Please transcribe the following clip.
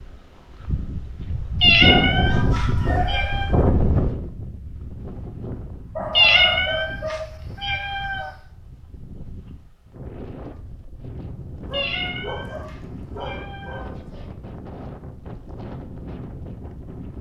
(no speech)